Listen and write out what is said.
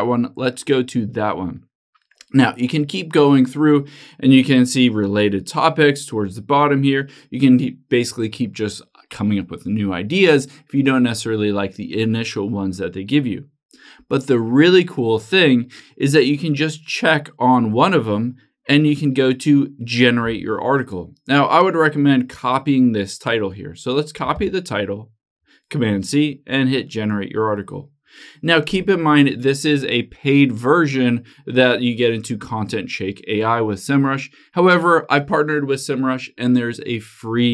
one. Let's go to that one. Now, you can keep going through and you can see related topics towards the bottom here. You can basically keep just coming up with new ideas if you don't necessarily like the initial ones that they give you. But the really cool thing is that you can just check on one of them and you can go to generate your article. Now, I would recommend copying this title here. So let's copy the title, Command C, and hit generate your article. Now, keep in mind, this is a paid version that you get into ContentShake AI with SEMrush. However, I partnered with SEMrush and there's a free